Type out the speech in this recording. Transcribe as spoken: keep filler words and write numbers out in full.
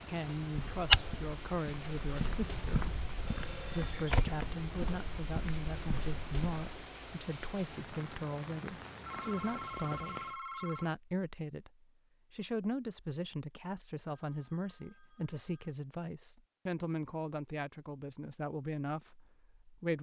Can you trust your courage with your sister? whispered the captain, who had not forgotten that La Princesse Thémard, which had twice escaped her already. She was not startled, she was not irritated. She showed no disposition to cast herself on his mercy and to seek his advice. "Gentlemen called on theatrical business. That will be enough. Wait